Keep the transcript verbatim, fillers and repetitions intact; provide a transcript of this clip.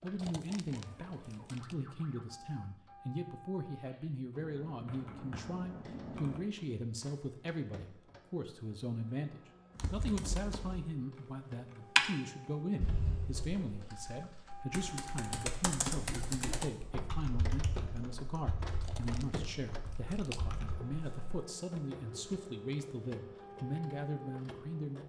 Nobody knew anything about him until he came to this town, and yet before he had been here very long, he had contrived to ingratiate himself with everybody, of course to his own advantage. Nothing would satisfy him but that the king should go in. His family, he said, had just retired, but he himself was going to take a final nightcap and a cigar, and they must share. At the head of the coffin, a man at the foot suddenly and swiftly raised the lid. The men gathered round, craned their necks